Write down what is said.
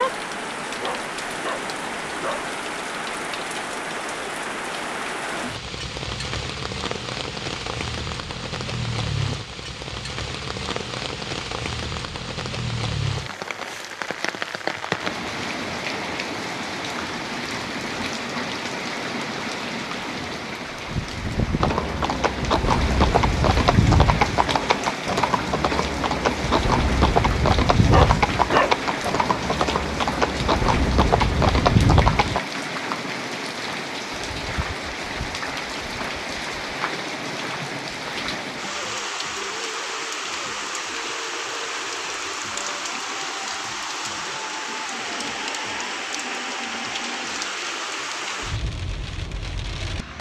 (no speech)